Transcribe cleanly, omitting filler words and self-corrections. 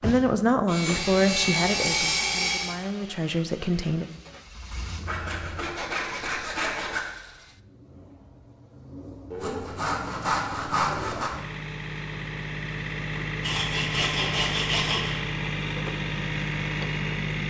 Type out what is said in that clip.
And then it was not long before she had it open and was admiring the treasures it contained.